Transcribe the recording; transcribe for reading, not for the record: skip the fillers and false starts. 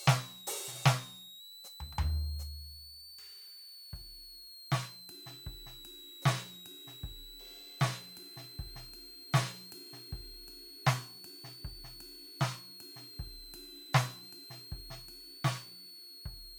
(no speech)